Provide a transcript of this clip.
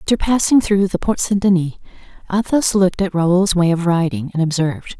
After passing through the Port Saint-Denis, Athos looked at Raoul's way of riding and observed,